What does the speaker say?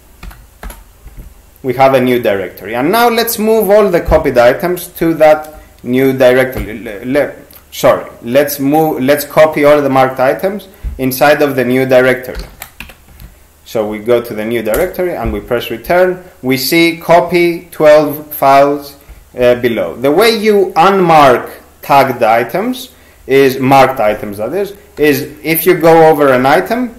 we have a new directory. And now let's move all the copied items to that new directory. Let's copy all the marked items inside of the new directory. So we go to the new directory and we press return. We see copy 12 files below. The way you unmark tagged items is marked items, that is if you go over an item